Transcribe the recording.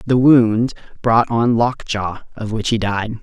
The wound brought on lockjaw, of which he died.